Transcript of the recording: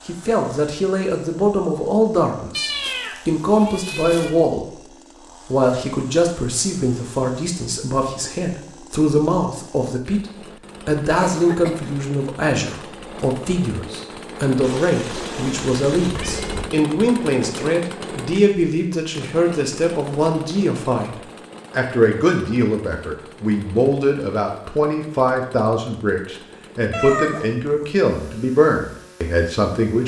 He felt that he lay at the bottom of all darkness, encompassed by a wall, while he could just perceive in the far distance above his head, through the mouth of the pit, a dazzling confusion of azure, of figures, and of rain, which was Olympus. In Gwynplaine's tread, Dia believed that she heard the step of one deified. After a good deal of effort, we molded about 25,000 bricks and put them into a kiln to be burned. We had something which